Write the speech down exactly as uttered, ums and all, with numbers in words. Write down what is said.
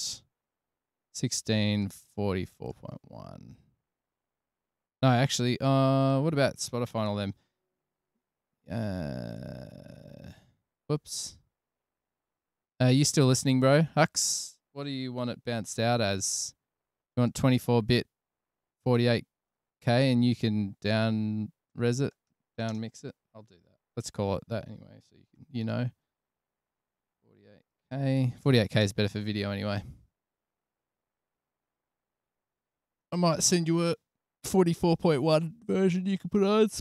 sixteen forty-four point one. No, actually, uh, what about Spotify and all them? Uh, whoops. Are you still listening, bro? Hux, what do you want it bounced out as? You want twenty-four bit, forty-eight K, and you can down res it, down mix it? I'll do that. Let's call it that anyway, so you can, you know. forty-eight K. forty-eight K is better for video anyway. I might send you a forty-four point one version you can put on